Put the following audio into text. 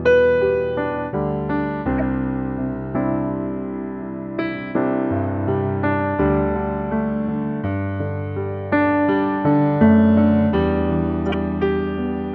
(no speech)